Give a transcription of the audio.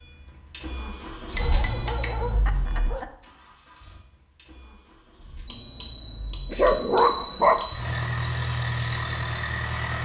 (no speech)